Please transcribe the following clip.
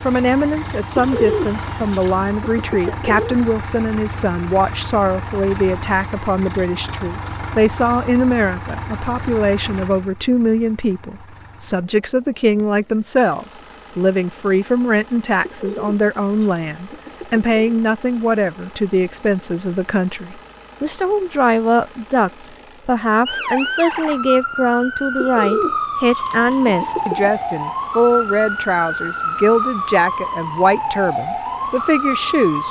From an eminence at some distance from the line of retreat, Captain Wilson and his son watched sorrowfully the attack upon the British troops. They saw in America a population of over 2 million people, subjects of the king like themselves, living free from rent and taxes on their own land, and paying nothing whatever to the expenses of the country. Mr. Hoopdriver ducked, perhaps, and certainly gave ground to the right, hit and missed. Dressed in full red trousers, gilded jacket, and white turban, the figure's shoes